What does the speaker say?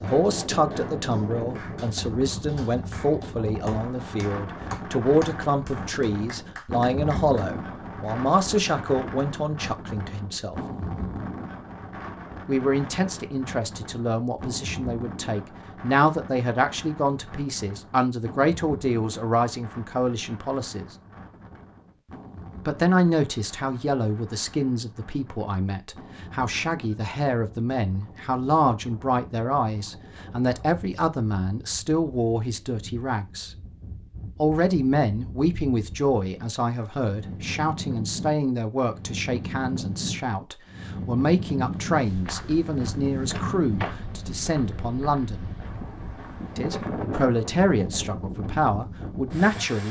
The horse tugged at the tumbril, and Sir Risdon went thoughtfully along the field toward a clump of trees lying in a hollow, while Master Shackle went on chuckling to himself. We were intensely interested to learn what position they would take now that they had actually gone to pieces under the great ordeals arising from coalition policies. But then I noticed how yellow were the skins of the people I met, how shaggy the hair of the men, how large and bright their eyes, and that every other man still wore his dirty rags. Already men, weeping with joy, as I have heard, shouting and staying their work to shake hands and shout, were making up trains, even as near as Crewe, to descend upon London. The proletariat struggle for power would naturally